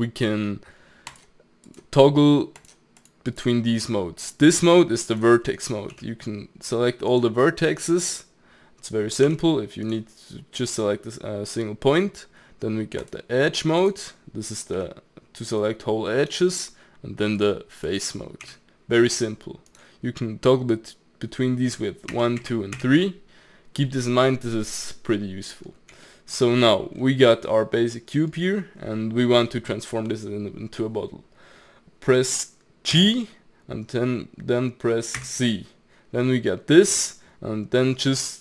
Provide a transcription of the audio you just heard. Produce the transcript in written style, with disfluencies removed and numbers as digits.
we can toggle between these modes. This mode is the vertex mode. You can select all the vertexes. It's very simple. If you need to just select a single point, then we get the edge mode. This is to select whole edges, and then the face mode. Very simple. You can toggle between these with 1, 2, and 3. Keep this in mind, this is pretty useful. So now we got our basic cube here, and we want to transform this into a bottle. Press G and then press C. Then we get this, and then just